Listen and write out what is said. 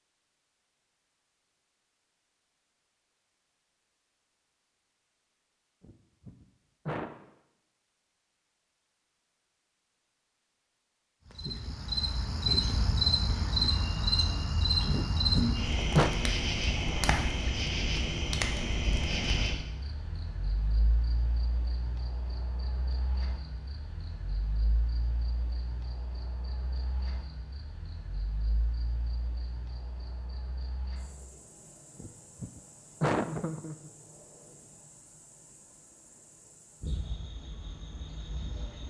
(no speech)